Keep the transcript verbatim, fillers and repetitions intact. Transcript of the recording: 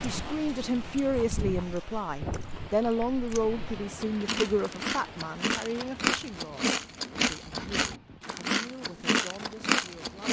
He screamed at him furiously in reply. Then along the road could be seen the figure of a fat man carrying a fishing rod.